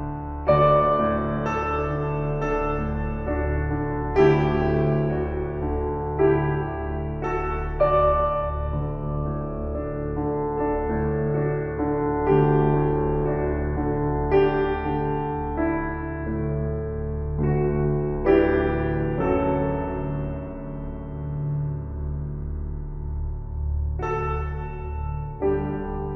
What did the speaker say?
(no speech)